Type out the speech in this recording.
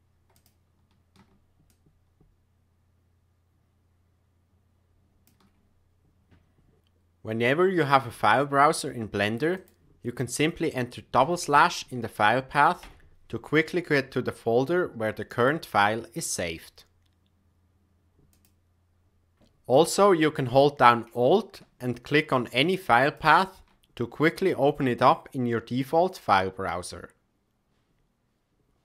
Whenever you have a file browser in Blender, you can simply enter / in the file path to quickly get to the folder where the current file is saved. Also, you can hold down Alt and click on any file path to quickly open it up in your default file browser.